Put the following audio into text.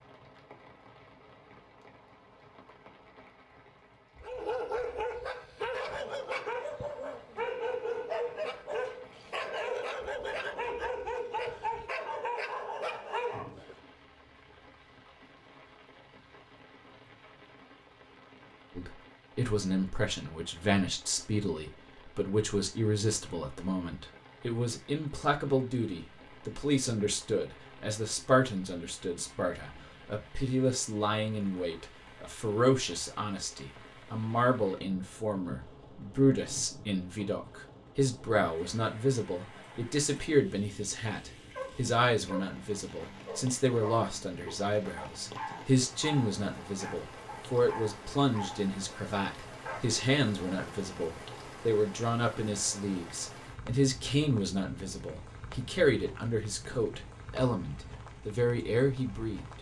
It was an impression which vanished speedily, but which was irresistible at the moment. It was implacable duty. The police understood, as the Spartans understood Sparta, a pitiless lying in wait, a ferocious honesty, a marble informer, Brutus in Vidoc. His brow was not visible, it disappeared beneath his hat. His eyes were not visible, since they were lost under his eyebrows. His chin was not visible, for it was plunged in his cravat. His hands were not visible, they were drawn up in his sleeves. And his cane was not visible, he carried it under his coat, element, the very air he breathed.